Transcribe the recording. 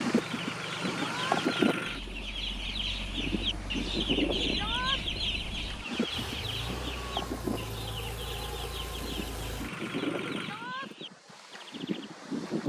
(no speech)